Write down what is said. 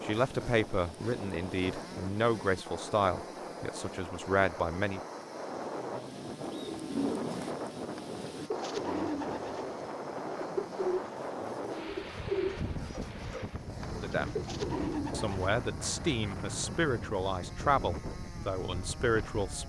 She left a paper, written indeed in no graceful style, yet such as was read by many. The dam. Somewhere that steam has spiritualized travel, though unspiritual